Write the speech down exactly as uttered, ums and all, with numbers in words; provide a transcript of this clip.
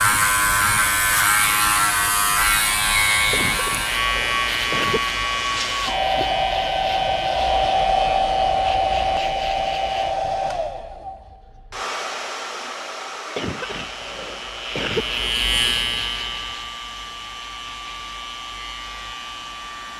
(no speech)